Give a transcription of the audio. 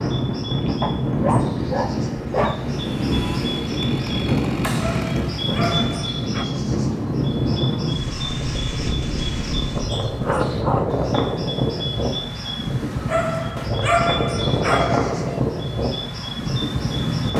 (no speech)